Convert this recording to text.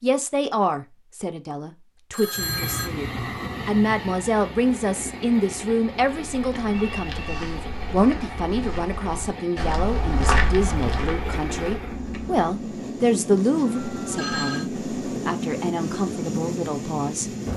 "Yes, they are," said Adela, twitching her sleeve. "And Mademoiselle brings us in this room every single time we come to the Louvre. Won't it be funny to run across something yellow in this dismal blue country?" "Well, there's the Louvre," said Polly, after an uncomfortable little pause.